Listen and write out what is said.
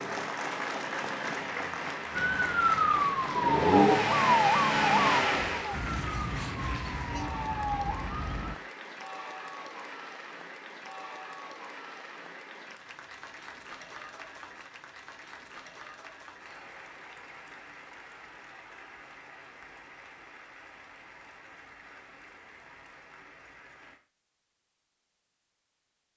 (no speech)